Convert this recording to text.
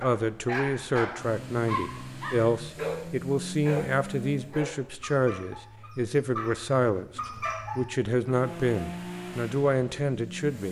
of it to reassert Tract 90. Else, it will seem after these bishops' charges as if it were silenced, which it has not been, nor do I intend it should be.